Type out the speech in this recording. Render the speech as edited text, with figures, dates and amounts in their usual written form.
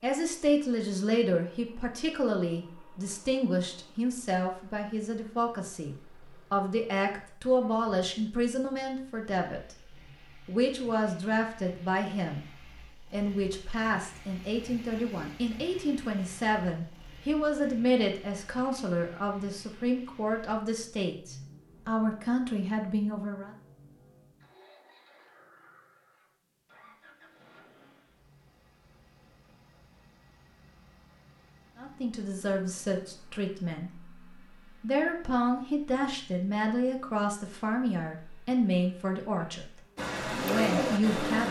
As a state legislator, he particularly distinguished himself by his advocacy of the act to abolish imprisonment for debt, which was drafted by him and which passed in 1831. In 1827, he was admitted as Counselor of the Supreme Court of the state. Our country had been overrun. Nothing to deserve such treatment. Thereupon he dashed madly across the farmyard and made for the orchard. When you have